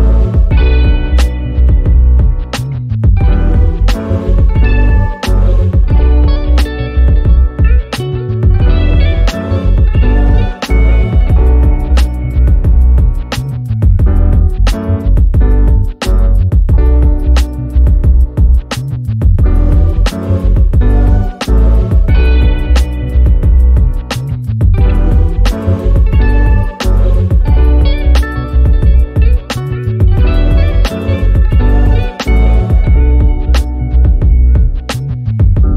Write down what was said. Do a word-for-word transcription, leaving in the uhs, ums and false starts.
(no speech)